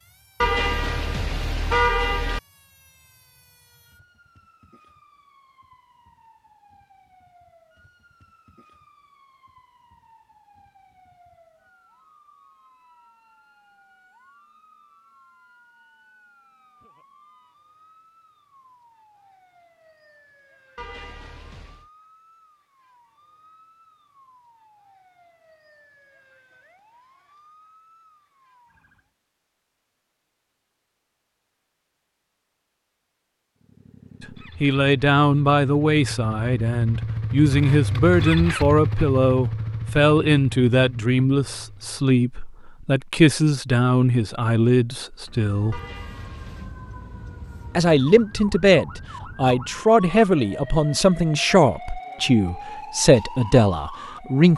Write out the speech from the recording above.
He lay down by the wayside and, using his burden for a pillow, fell into that dreamless sleep that kisses down his eyelids still. As I limped into bed, I trod heavily upon something sharp. "You," said Adela, wrinkling